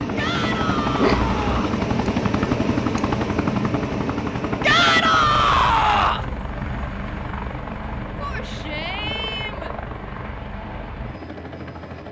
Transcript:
For shame!